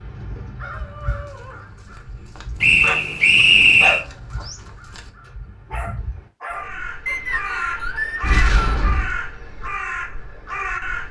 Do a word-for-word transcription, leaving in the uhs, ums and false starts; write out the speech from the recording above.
(no speech)